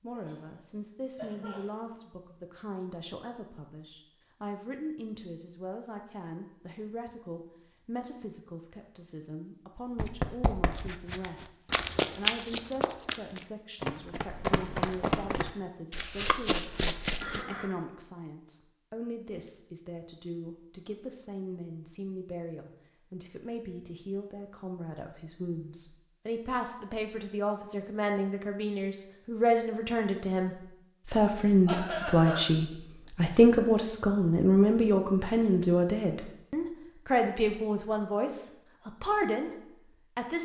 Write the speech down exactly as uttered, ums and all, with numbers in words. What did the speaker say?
Moreover, since this may be the last book of the kind I shall ever publish, I have written into it as well as I can the heretical, metaphysical scepticism upon which all my thinking rests, and I have inserted certain sections reflecting upon the established methods of sociological and economic science. Only this is there to do, to give the slain men seemly burial, and if it may be to heal their comrade of his wounds. And he passed the paper to the officer commanding the carbineers, who read and returned it to him. Fair friend, replied she, I think of what is gone, and remember your companions who are dead. Cried the pupil with one voice. A pardon? At this